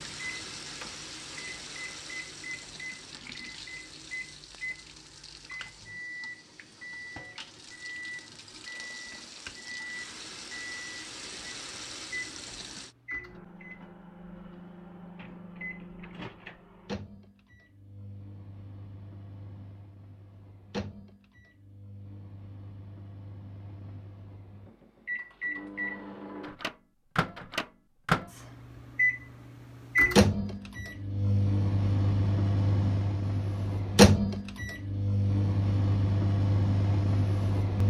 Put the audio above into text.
(no speech)